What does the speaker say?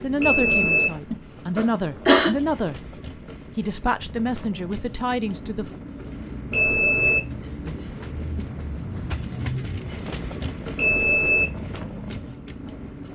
Then another came in sight, and another, and another. He dispatched a messenger with the tidings to the...